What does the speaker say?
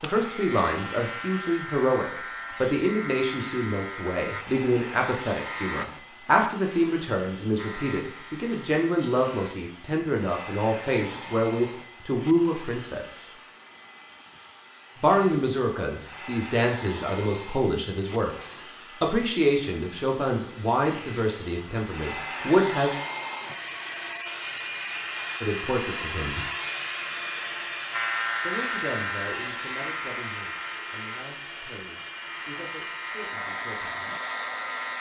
The first 3 lines are hugely heroic, but the indignation soon melts away, leaving an apathetic humor. After the theme returns and is repeated, we get a genuine love motif tender enough in all faith wherewith to woo a princess. Barring the mazurkas, these dances are the most Polish of his works. Appreciation of Chopin's wide diversity of temperament would have portraits of him. The Ricordanza in chromatic double notes on the last page is of the